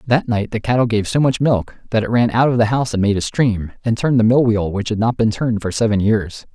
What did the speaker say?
That night the cattle gave so much milk that it ran out of the house and made a stream, and turned the mill wheel which had not been turned for 7 years.